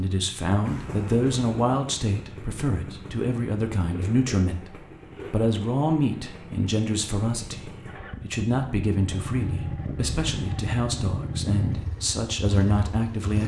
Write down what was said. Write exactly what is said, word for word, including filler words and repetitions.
It is found that those in a wild state prefer it to every other kind of nutriment. But as raw meat engenders ferocity, it should not be given too freely, especially to house dogs and such as are not actively